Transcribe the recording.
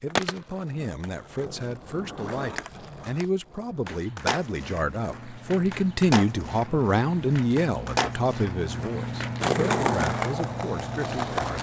It was upon him that Fritz had first alighted, and he was probably badly jarred up, for he continued to hop around and yell at the top of his voice. The craft was of course drifting far